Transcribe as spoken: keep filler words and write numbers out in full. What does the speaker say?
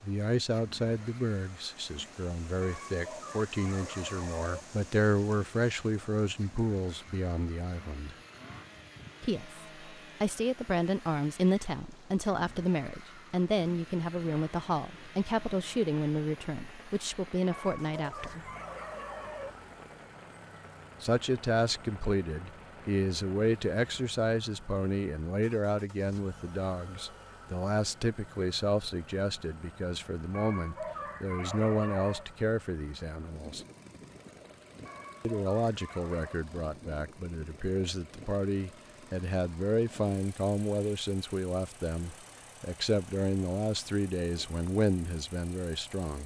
The ice outside the bergs has grown very thick, fourteen inches or more, but there were freshly frozen pools beyond the island. P S. I stay at the Brandon Arms in the town until after the marriage, and then you can have a room at the hall and capital shooting when we return, which will be in a fortnight after. Such a task completed, he is away to exercise his pony and later out again with the dogs. The last typically self-suggested because for the moment there is no one else to care for these animals. Later a logical record brought back, but it appears that the party had had very fine calm weather since we left them, except during the last three days when wind has been very strong.